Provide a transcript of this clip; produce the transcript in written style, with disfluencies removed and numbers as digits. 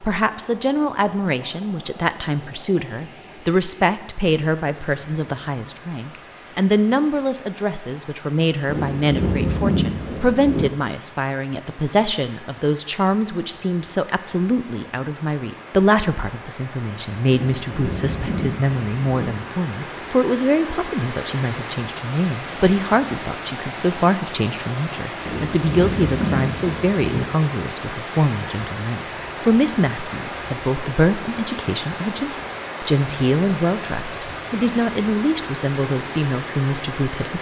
Perhaps the general admiration which at that time pursued her, the respect paid her by persons of the highest rank, and the numberless addresses which were made her by men of great fortune, prevented my aspiring at the possession of those charms which seemed so absolutely out of my reach. The latter part of this information made Mr. Booth suspect his memory more than the former, for it was very possible that she might have changed her name, but he hardly thought she could so far have changed her nature as to be guilty of a crime so very incongruous with her former gentle manners. For Miss Matthews had both the birth and education of a gentleman, genteel and well dressed, who did not in the least resemble those females whom Mr. Booth had